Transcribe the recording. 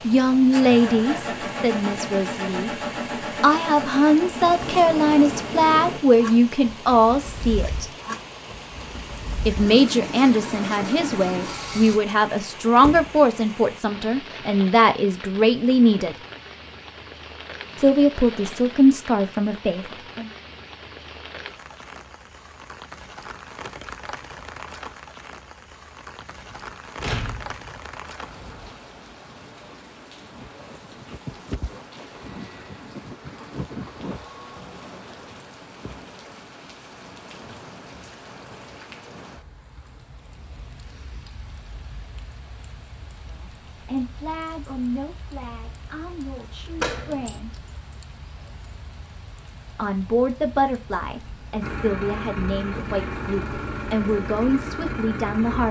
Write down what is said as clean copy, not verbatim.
"Young ladies," said Miss Rosalie, "I have hung South Carolina's flag where you can all see it." "If Major Anderson had his way, we would have a stronger force in Fort Sumter, and that is greatly needed." Sylvia pulled the silken scarf from her face. "And flag or no flag, I'm your true friend." On board the Butterfly, as Sylvia had named the white sloop, and were going swiftly down the harbor.